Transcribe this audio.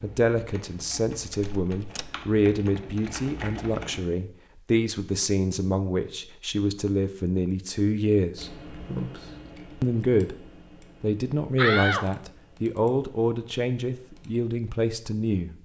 a delicate and sensitive woman, reared amid beauty and luxury. These were the scenes among which she was to live for nearly 2 years. Oops. And good. They did not realize that the old order changeth, yielding place to new.